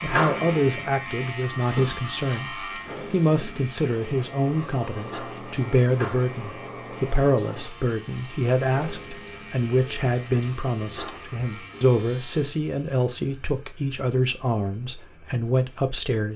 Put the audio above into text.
How others acted was not his concern. He must consider his own competence to bear the burden, the perilous burden he had asked and which had been promised to him. Over, Sissy and Elsie took each other's arms and went upstairs